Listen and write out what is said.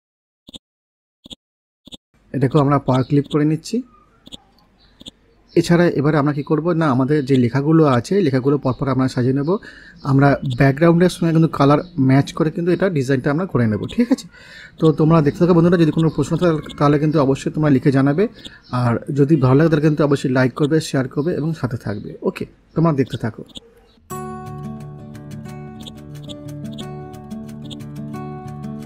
এটাকেও আমরা পাওয়ার ক্লিপ করে নিচ্ছি। এছাড়া এবারে আমরা কি করব না, আমাদের যে লেখাগুলো আছে লেখাগুলো পরপর আমরা সাজিয়ে নেব। আমরা ব্যাকগ্রাউন্ডের সঙ্গে কিন্তু কালার ম্যাচ করে কিন্তু এটা ডিজাইনটা আমরা করে নেব, ঠিক আছে। তো তোমরা দেখতে থাকো বন্ধুরা, যদি কোনো প্রশ্ন থাকে তাহলে কিন্তু অবশ্যই তোমরা লিখে জানাবে, আর যদি ভালো লাগে তাহলে কিন্তু অবশ্যই লাইক করবে, শেয়ার করবে এবং সাথে থাকবে। ওকে, তোমরা দেখতে থাকো।